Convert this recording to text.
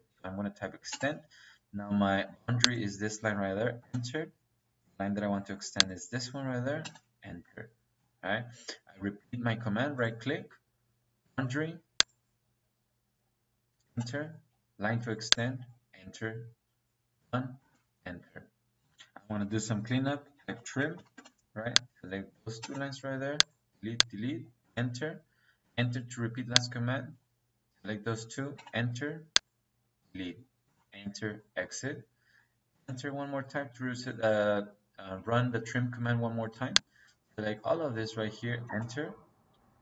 I'm going to type extend. Now my boundary is this line right there, enter. The line that I want to extend is this one right there, enter. All right, I repeat my command, right click, boundary, enter, line to extend, enter, done, enter. I want to do some cleanup, type trim, right, select those two lines right there, delete, enter, enter to repeat last command, select those two, enter, delete, enter, exit, enter one more time to run the trim command one more time, select all of this right here, enter,